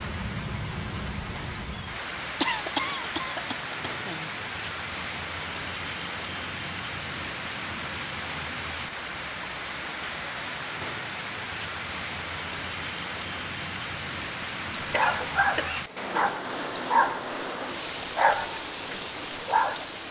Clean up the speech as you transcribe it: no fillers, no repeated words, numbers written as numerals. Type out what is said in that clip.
(no speech)